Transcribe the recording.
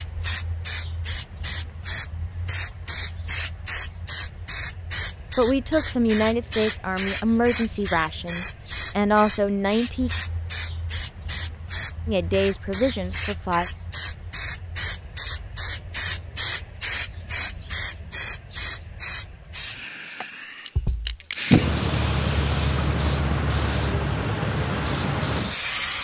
But we took some United States Army emergency rations and also 90 days provisions for 5.